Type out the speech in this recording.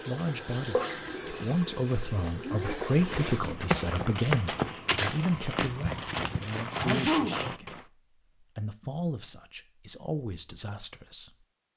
Large bodies, once overthrown, are with great difficulty set up again, and even kept erect when once seriously shaken, and the fall of such is always disastrous.